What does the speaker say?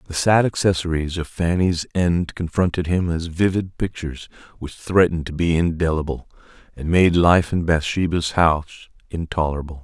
The sad accessories of Fanny's end confronted him as vivid pictures which threatened to be indelible, and made life in Bathsheba's house intolerable.